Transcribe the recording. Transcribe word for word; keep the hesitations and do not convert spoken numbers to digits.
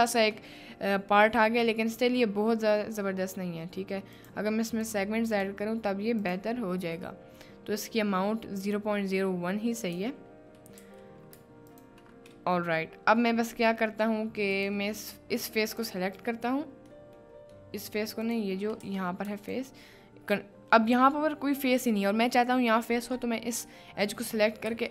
सा एक पार्ट आ गया, लेकिन स्टिल ये बहुत ज़्यादा ज़बरदस्त नहीं है। ठीक है, अगर मैं इसमें सेगमेंट्स ऐड करूँ तब ये बेहतर हो जाएगा। तो इसकी amount zero point zero one ही सही है। ऑल राइट, अब मैं बस क्या करता हूँ कि मैं इस इस फेस को सेलेक्ट करता हूँ, इस फेस को नहीं, ये जो यहाँ पर है फेस। अब यहाँ पर कोई फेस ही नहीं है और मैं चाहता हूँ यहाँ फेस हो, तो मैं इस एज को सिलेक्ट करके